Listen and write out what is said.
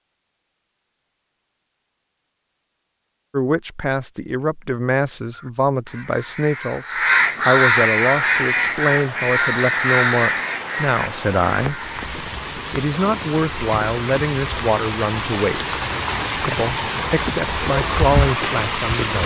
through which passed the eruptive masses vomited by Sneffels. I was at a loss to explain how it had left no mark. "Now," said I, "it is not worthwhile letting this water run to waste. Except by crawling flat on the belly.